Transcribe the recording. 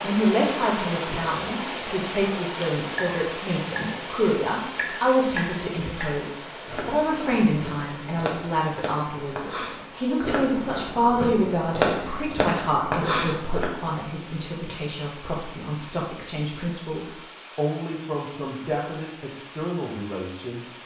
and he left high-powered gardens, his faithful servant Frederick Mason, courier, I was tempted to interpose. But I refrained in time, and I was glad of it afterwards. He looked at me with such fatherly regard that it pricked my heart ever to poke fun at his interpretation of prophecy on stock exchange principles. Only from some definite external relation